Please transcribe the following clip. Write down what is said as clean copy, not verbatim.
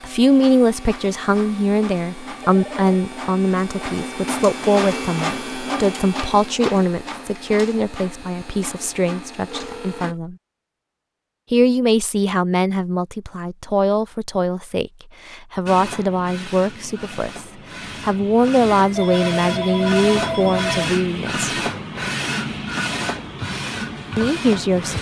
A few meaningless pictures hung here and there, and on the mantelpiece, which sloped forward somewhat, stood some paltry ornaments, secured in their place by a piece of string stretched in front of them. Here you may see how men have multiplied toil for toil's sake, have wrought to devise work superfluous, have worn their lives away in imagining new forms of weariness. Here's your